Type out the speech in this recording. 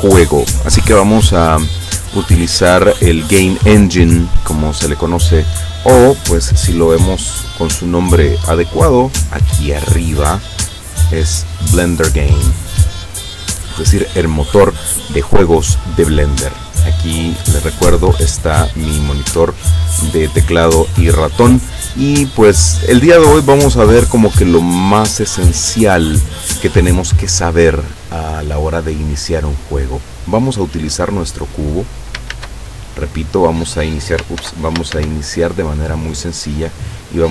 juego. Así que vamos a utilizar el Game Engine, como se le conoce, o pues si lo vemos con su nombre adecuado, aquí arriba es Blender Game, es decir, el motor de juegos de Blender. Aquí les recuerdo, está mi monitor de teclado y ratón, y pues el día de hoy vamos a ver como que lo más esencial que tenemos que saber a la hora de iniciar un juego. Vamos a utilizar nuestro cubo. Repito, vamos a iniciar de manera muy sencilla y